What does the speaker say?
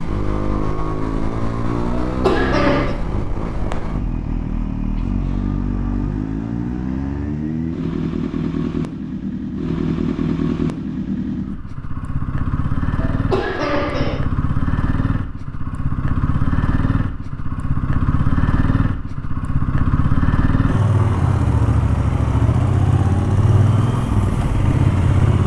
(no speech)